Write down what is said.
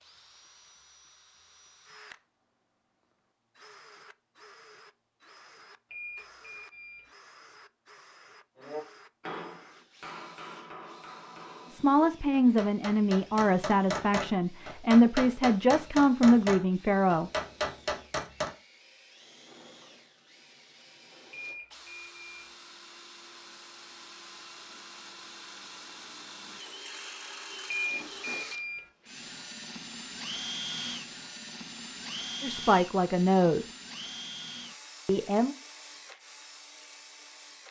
Smallest pangs of an enemy are a satisfaction, and the priest had just come from the grieving Pharaoh. Spike like a nose.